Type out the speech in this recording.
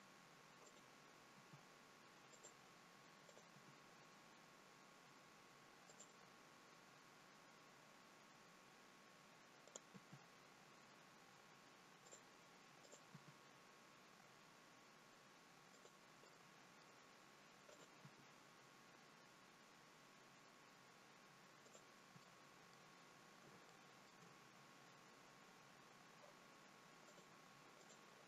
(no speech)